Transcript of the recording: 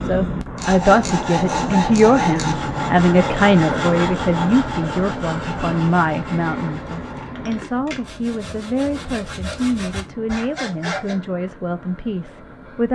So I thought to give it into your hands, having a kindness for you because you feed your flock upon my mountain. And saw that he was the very person he needed to enable him to enjoy his wealth and peace.